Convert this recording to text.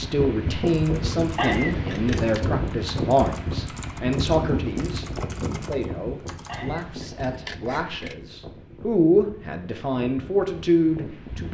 still retain something in their practice of arms, and Socrates, in Plato, laughs at Laches, who had defined fortitude to